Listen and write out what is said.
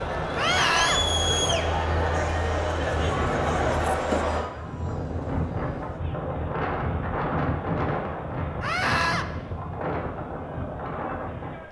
(no speech)